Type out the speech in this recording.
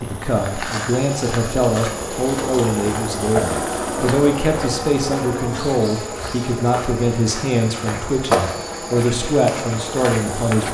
He cut, a glance at Hafela told Owen that he was there. Although he kept his face under control, he could not prevent his hands from twitching, or the sweat from starting upon his